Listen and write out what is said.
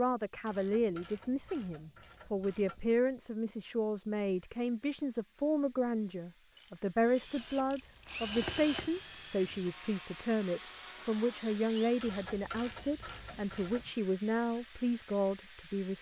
rather cavalierly dismissing him; for with the appearance of Mrs. Shaw's maid came visions of former grandeur, of the Beresford blood, of the station (so she was pleased to term it) from which her young lady had been ousted, and to which she was now, please God, to be restored.